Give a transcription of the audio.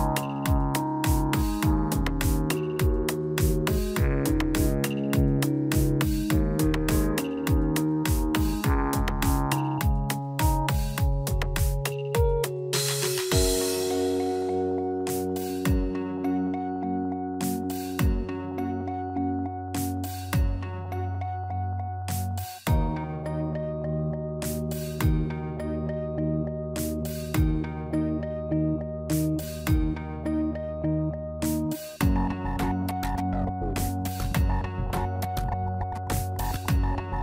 (no speech)